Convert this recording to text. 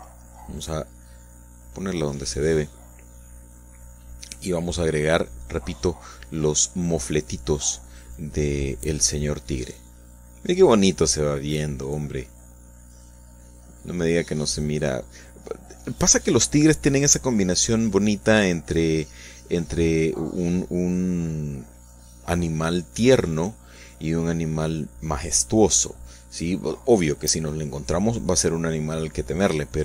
Vamos a ponerlo donde se debe. Y vamos a agregar, repito, los mofletitos del señor tigre. Mira qué bonito se va viendo, hombre. No me diga que no se mira. Pasa que los tigres tienen esa combinación bonita entre un animal tierno y un animal majestuoso, ¿sí? Obvio que si nos lo encontramos va a ser un animal al que temerle,